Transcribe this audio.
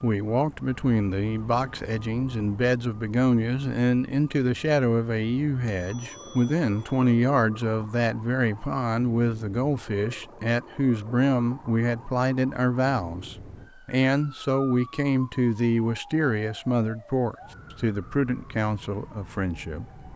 We walked between the box edgings and beds of begonias and into the shadow of a yew hedge, within 20 yards of that very pond with the goldfish at whose brim we had plighted our vows. And so we came to the wisteria smothered porch, to the prudent counsel of friendship.